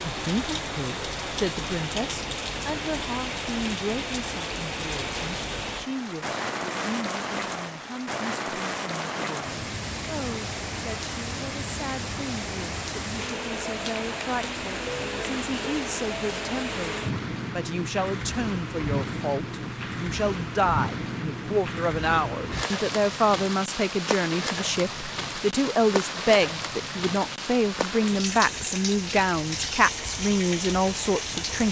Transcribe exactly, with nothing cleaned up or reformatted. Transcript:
Twinkle took, said the Princess, and her heart being greatly softened towards him, she wished that King Midas might hunt Miss Puss and make a boy. "Oh," said she, "what a sad thing it is that he should be so very frightful, since he is so good tempered." "But you shall atone for your fault. You shall die in a quarter of an hour." That their father must take a journey to the ship, the two eldest begged that he would not fail to bring them back some new gowns, caps, rings, and all sorts of trinkets.